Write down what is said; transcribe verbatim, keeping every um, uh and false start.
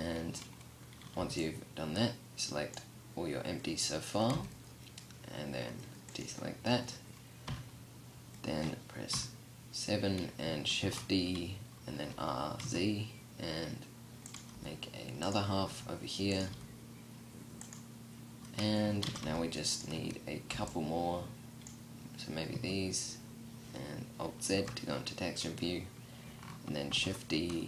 And once you've done that, select all your empties so far, and then deselect that. Then press seven and Shift D, and then R Z, and make another half over here. And now we just need a couple more, so maybe these, and Alt Z to go into texture view, and then Shift D